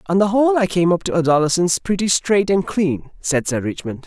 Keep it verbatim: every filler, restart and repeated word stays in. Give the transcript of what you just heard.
On the whole, I came up to adolescence pretty straight and clean, said Sir Richmond.